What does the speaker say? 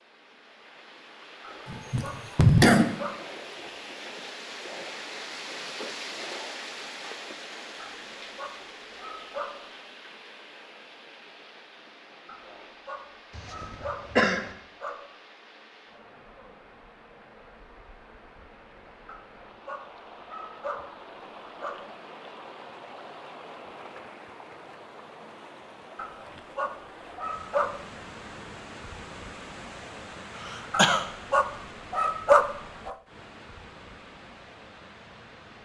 (no speech)